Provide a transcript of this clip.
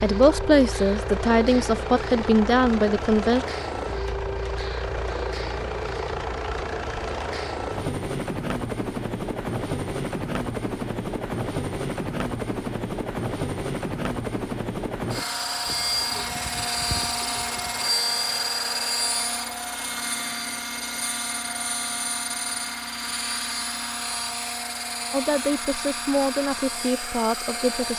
At both places, the tidings of what had been done by the convent or that they possessed more than a 50th part of the British